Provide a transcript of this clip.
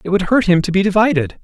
It would hurt him to be divided.